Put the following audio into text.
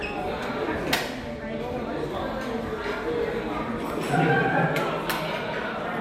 (no speech)